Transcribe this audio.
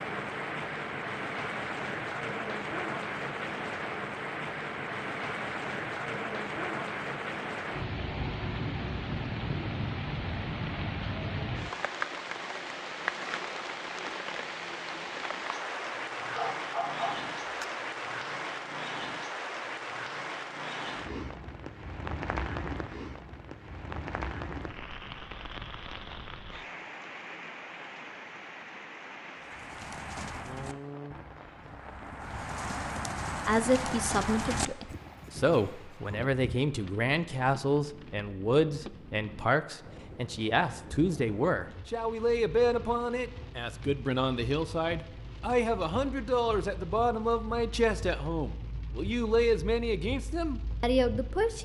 As if he submitted to it. So, whenever they came to grand castles and woods and parks, and she asked whose they were. Shall we lay a bet upon it? Asked Gudbrand on the hillside. I have $100 at the bottom of my chest at home. Will you lay as many against them? Carry out the purse.